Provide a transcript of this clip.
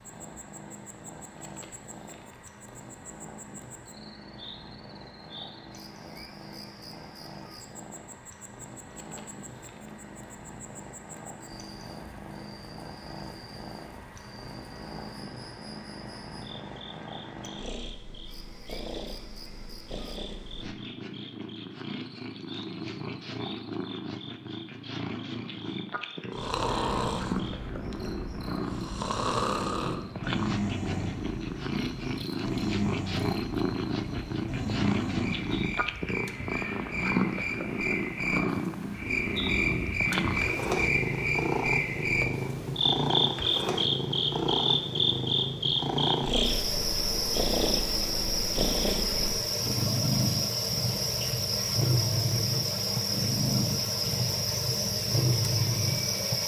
(no speech)